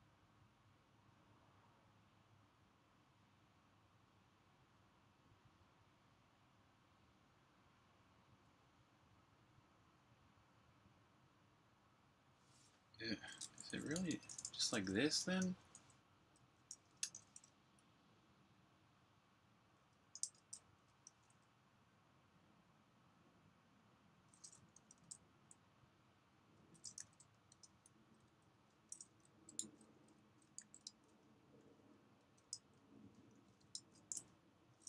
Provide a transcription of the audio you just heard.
Is it really just like this then?